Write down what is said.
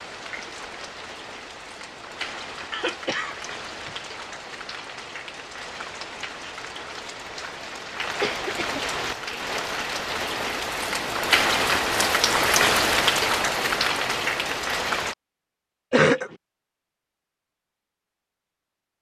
(no speech)